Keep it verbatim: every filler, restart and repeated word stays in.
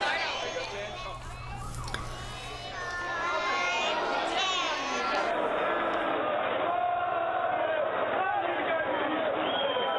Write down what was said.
(no speech)